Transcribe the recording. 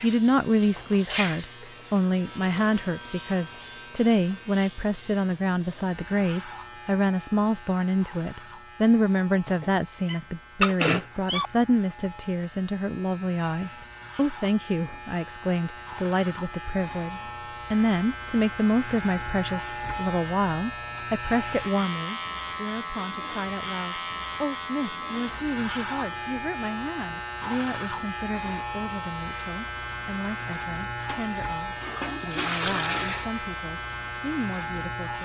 You did not really squeeze hard, only my hand hurts because today, when I pressed it on the ground beside the grave, I ran a small thorn into it." Then the remembrance of that scene at the burial brought a sudden mist of tears into her lovely eyes. "Oh, thank you!" I exclaimed, delighted with the privilege. And then, to make the most of my precious little while, I pressed it warmly, whereupon she cried out loud, "Oh, Smith, you are squeezing too hard. You hurt my hand." Leah is considerably older than Rachel, and like Edra, tender eyes, though I allow, in some people, seem more beautiful to